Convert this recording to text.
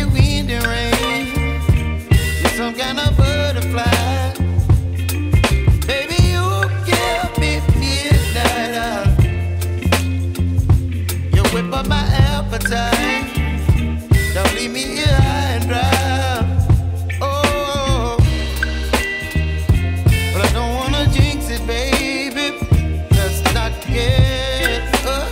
wind and rain, you're some kind of butterfly. Baby, you give me midnight. You whip up my appetite. Don't leave me here high and dry. Oh, but I don't wanna jinx it, baby. Let's not get